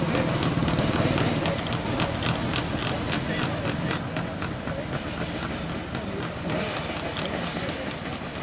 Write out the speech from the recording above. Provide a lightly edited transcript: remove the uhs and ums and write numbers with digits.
(no speech)